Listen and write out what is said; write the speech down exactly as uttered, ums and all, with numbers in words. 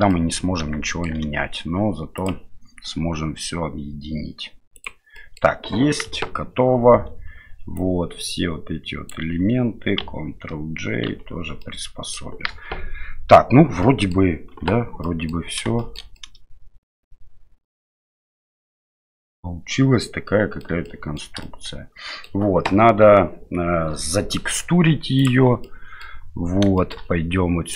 Да, мы не сможем ничего менять, но зато сможем все объединить. Так, есть, готово. Вот, все вот эти вот элементы, контрол джей тоже приспособим. Так, ну, вроде бы, да, вроде бы все. Получилась такая какая-то конструкция. Вот, надо э, затекстурить ее. Вот, пойдем вот